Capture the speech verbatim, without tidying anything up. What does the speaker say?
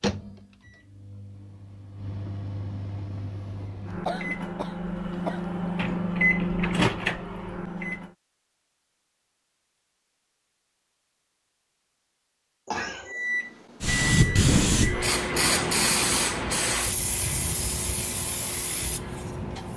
(no speech)